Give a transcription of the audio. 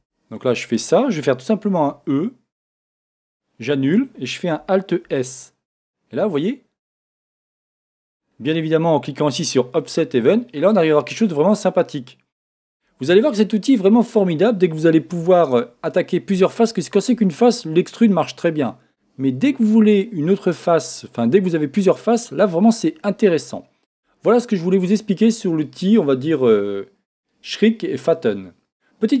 Donc là, je fais ça. Je vais faire tout simplement un E. J'annule et je fais un Alt S. Et là, vous voyez, bien évidemment, en cliquant ici sur Offset Event, et là, on arrive à avoir quelque chose de vraiment sympathique. Vous allez voir que cet outil est vraiment formidable dès que vous allez pouvoir attaquer plusieurs faces, parce que quand c'est qu'une face, l'extrude marche très bien. Mais dès que vous voulez une autre face, enfin dès que vous avez plusieurs faces, là vraiment c'est intéressant. Voilà ce que je voulais vous expliquer sur l'outil, on va dire Shrink et Fatten. Petite